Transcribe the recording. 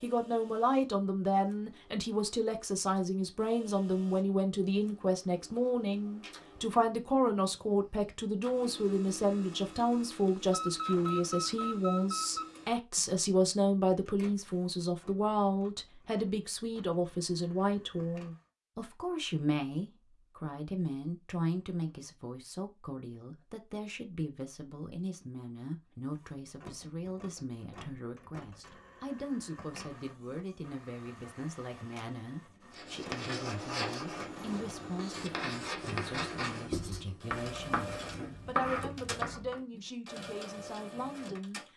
He got no more light on them then, and he was still exercising his brains on them when he went to the inquest next morning, to find the coroner's court packed to the doors with an assemblage of townsfolk just as curious as he was. X, as he was known by the police forces of the world, had a big suite of offices in Whitehall. "Of course you may," cried the man, trying to make his voice so cordial that there should be visible in his manner no trace of his real dismay at her request. "I don't suppose I did word it in a very business-like manner," she added lightly, in response to Frank Spencer's English ejaculation. "But I remember the Macedonian shooting case inside London,